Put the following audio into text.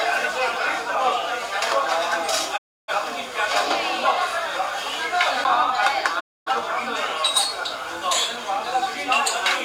(no speech)